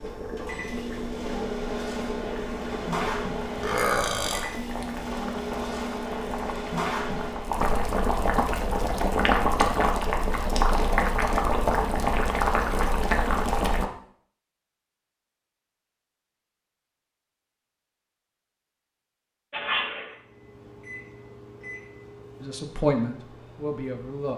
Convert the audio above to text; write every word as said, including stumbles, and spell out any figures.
This appointment will be overlooked.